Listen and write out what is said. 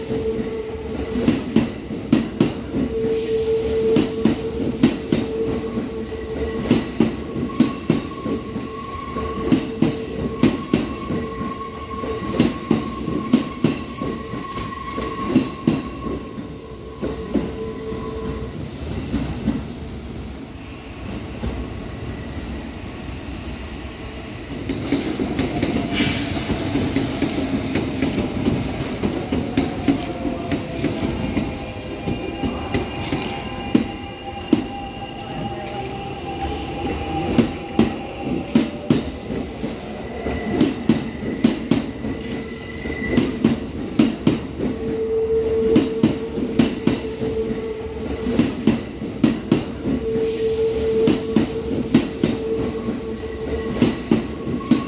(no speech)